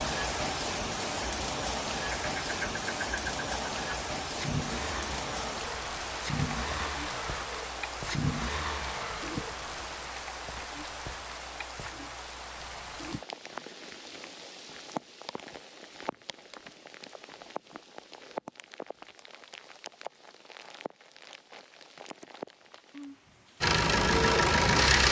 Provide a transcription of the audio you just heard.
(no speech)